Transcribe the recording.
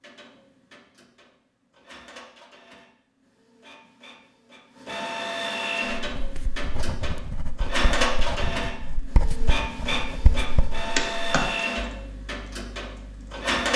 (no speech)